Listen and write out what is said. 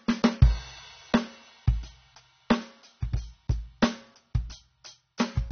(no speech)